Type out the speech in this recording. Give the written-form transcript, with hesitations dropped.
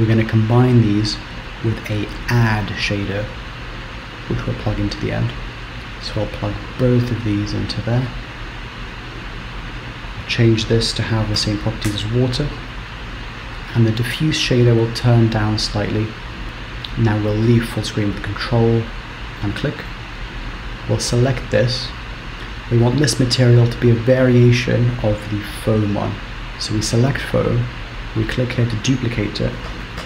We're going to combine these with a add shader, which we'll plug into the end. So I'll plug both of these into there. Change this to have the same properties as water, and the diffuse shader will turn down slightly. Now we'll leave full screen with Control and click. We'll select this. We want this material to be a variation of the foam one. So we select foam, we click here to duplicate it,